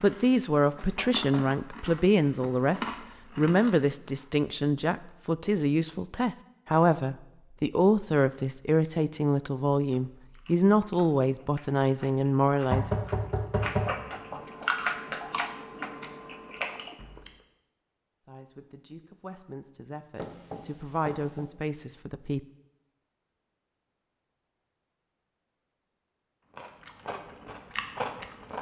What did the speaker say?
But these were of patrician rank, plebeians all the rest. Remember this distinction, Jack, for 'tis a useful test. However, the author of this irritating little volume is not always botanizing and moralizing. With the Duke of Westminster's effort to provide open spaces for the people.